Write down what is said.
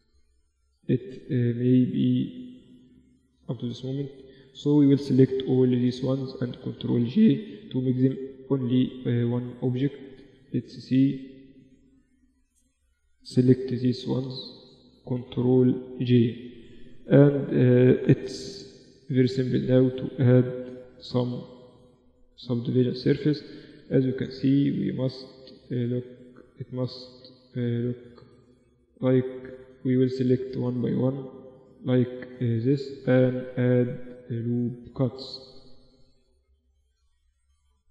it may be up to this moment. So we will select all these ones and Ctrl J to make them only one object. Let's see, select these ones, Ctrl J, and it's very simple now to add some subdivision surface. As you can see, we must it must look like we will select one by one like this and add loop cuts.